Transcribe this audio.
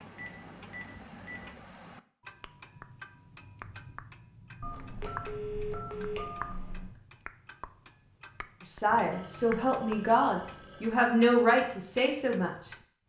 Sire, so help me God, you have no right to say so much.